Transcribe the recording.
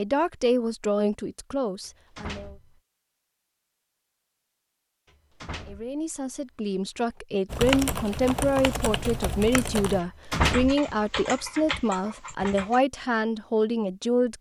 A dark day was drawing to its close, and a rainy sunset gleam struck a grim, contemporary portrait of Mary Tudor, bringing out the obstinate mouth and the white hand holding a jeweled